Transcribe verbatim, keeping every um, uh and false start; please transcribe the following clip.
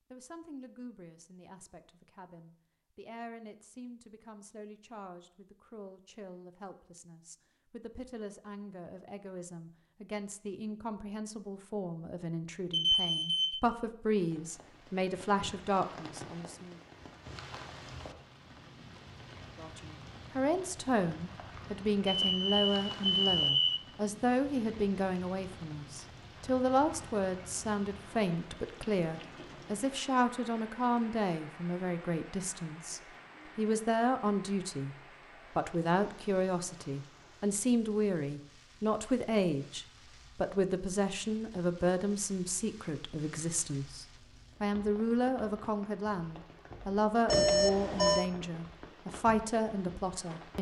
There was something lugubrious in the aspect of the cabin. The air in it seemed to become slowly charged with the cruel chill of helplessness, with the pitiless anger of egoism against the incomprehensible form of an intruding pain. A puff of breeze made a flash of darkness on the smooth. Karain's tone had been getting lower and lower, as though he had been going away from us, till the last words sounded faint but clear, as if shouted on a calm day from a very great distance. He was there on duty, but without curiosity, and seemed weary, not with age, but with the possession of a burdensome secret of existence. I am the ruler of a conquered land, a lover of war and danger, a fighter and a plotter.